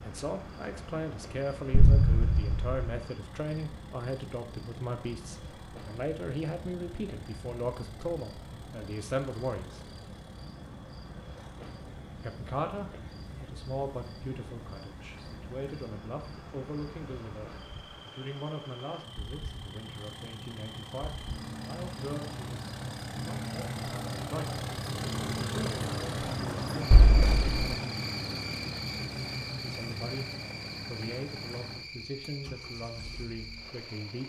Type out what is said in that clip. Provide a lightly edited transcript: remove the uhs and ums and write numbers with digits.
And so I explained as carefully as I could the entire method of training I had adopted with my beasts, and later he had me repeat it before Lorcas Como and the assembled warriors. Captain Carter had a small but beautiful cottage situated on a bluff overlooking the river. During one of my last visits, in the winter of 1895, I observed he was not somebody for the aid of the local physician that runs during quickly beat